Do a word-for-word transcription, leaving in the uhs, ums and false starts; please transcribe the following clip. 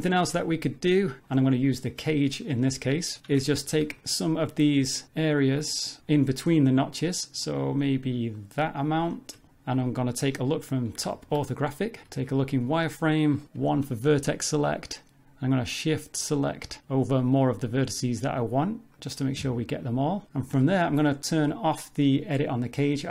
Something else that we could do, and I'm going to use the cage in this case, is just take some of these areas in between the notches, so maybe that amount, and I'm going to take a look from top orthographic, take a look in wireframe, one for vertex select. I'm going to shift select over more of the vertices that I want, just to make sure we get them all. And from there, I'm going to turn off the edit on the cage.